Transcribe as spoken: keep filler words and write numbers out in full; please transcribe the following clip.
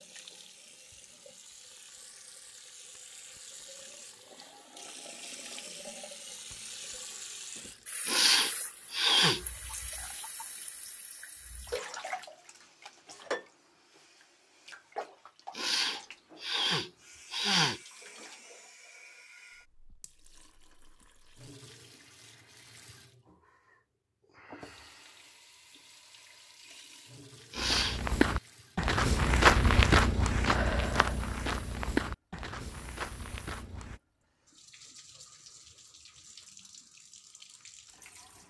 (no speech)